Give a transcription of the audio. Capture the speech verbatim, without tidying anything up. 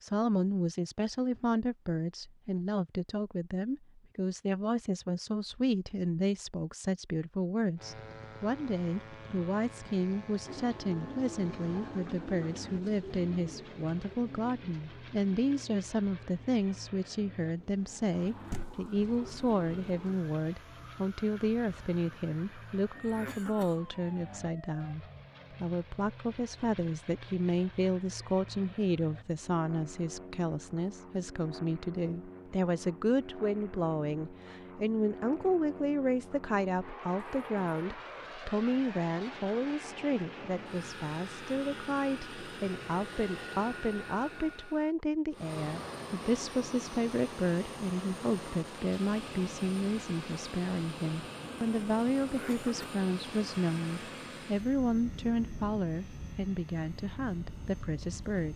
Solomon was especially fond of birds and loved to talk with them because their voices were so sweet and they spoke such beautiful words. One day, the wise king was chatting pleasantly with the birds who lived in his wonderful garden. And these are some of the things which he heard them say. The eagle soared heavenward until the earth beneath him looked like a ball turned upside down. I will pluck off his feathers that he may feel the scorching heat of the sun as his carelessness has caused me to do. There was a good wind blowing, and when Uncle Wiggily raised the kite up off the ground, Tommy ran pulling a string that was fast to the kite, and up and up and up it went in the air. But this was his favorite bird, and he hoped that there might be some reason for sparing him. When the Valley of the Hoopoes' Crowns was known, everyone turned fowler and began to hunt the precious bird.